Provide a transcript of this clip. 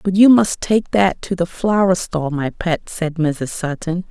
"But you must take that to the flower stall, my pet," said Mrs. Sutton.